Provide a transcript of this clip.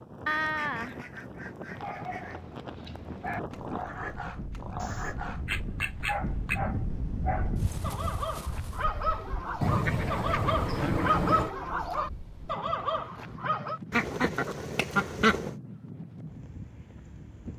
(no speech)